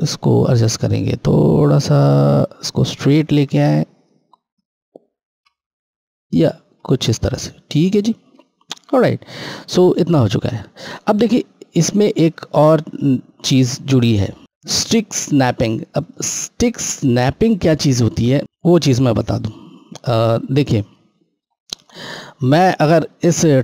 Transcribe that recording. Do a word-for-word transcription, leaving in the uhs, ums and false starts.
इसको एडजस्ट करेंगे, थोड़ा सा इसको स्ट्रेट लेके आए या कुछ इस तरह से, ठीक है जी। ऑलराइट, सो इतना हो चुका है। अब देखिए इसमें एक और चीज़ जुड़ी है, स्टिक स्नैपिंग। अब स्टिक स्नैपिंग क्या चीज़ होती है वो चीज़ मैं बता दूं। देखिए मैं अगर इस